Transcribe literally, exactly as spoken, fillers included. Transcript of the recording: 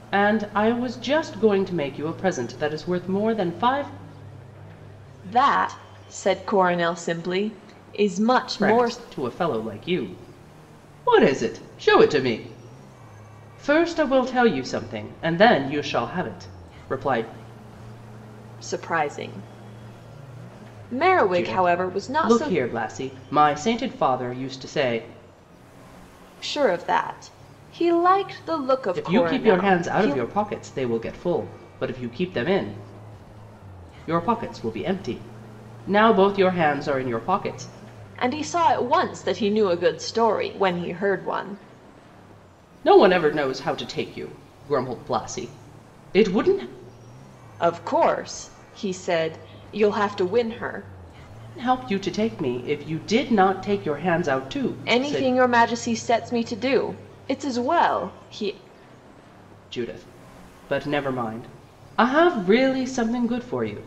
And I was just going to make you a present that is worth more than five. That, said Coronel simply, is much more to a fellow like you. What is it? Show it to me. First I will tell you something, and then you shall have it, replied. Surprising. Merriwig, however, was not so... Look here, Lassie. My sainted father used to say... Sure of that. He liked the look of Coronel. If you keep your hands out of your pockets, they will get full. But if you keep them in, your pockets will be empty. Now both your hands are in your pockets. And he saw at once that he knew a good story when he heard one. No one ever knows how to take you, grumbled Lassie. It wouldn't... Of course, he said, you'll have to win her. Help you to take me if you did not take your hands out too. Anything said... your majesty sets me to do. It's as well, he... Judith. But never mind. I have really something good for you.